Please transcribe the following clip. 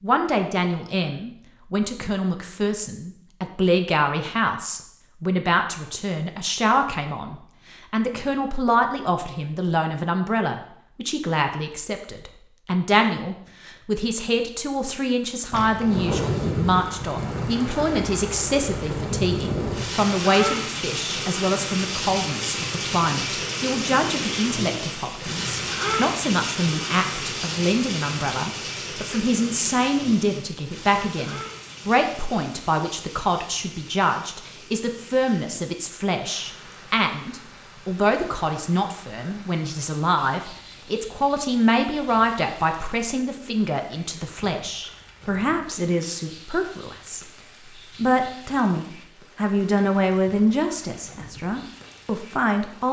One day Daniel M. went to Colonel Macpherson at Blairgowrie House. When about to return, a shower came on, and the Colonel politely offered him the loan of an umbrella, which he gladly accepted. And Daniel, with his head 2 or 3 inches higher than usual, marched on. The employment is excessively fatiguing, from the weight of its fish as well as from the coldness of the climate. You will judge of the intellect of Hopkins, not so much from the act of lending an umbrella, but from his insane endeavour to get it back again. Great point by which the cod should be judged is the firmness of its flesh, and, although the cod is not firm when it is alive, its quality may be arrived at by pressing the finger into the flesh. Perhaps it is superfluous. But tell me, have you done away with injustice, Esdra? You'll find all